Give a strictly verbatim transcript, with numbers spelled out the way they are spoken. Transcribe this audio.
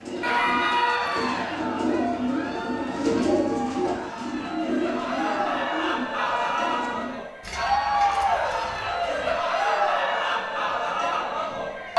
(no speech)